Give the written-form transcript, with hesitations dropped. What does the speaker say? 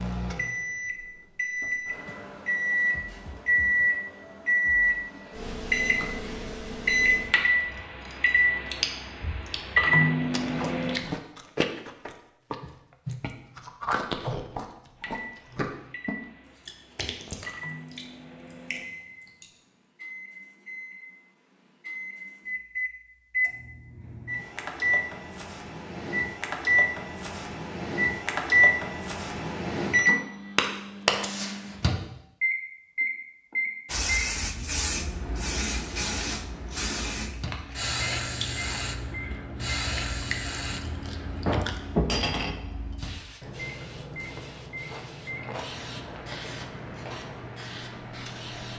(no speech)